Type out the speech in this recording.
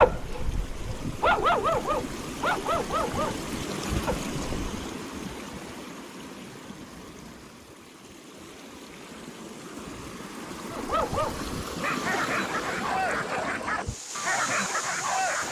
(no speech)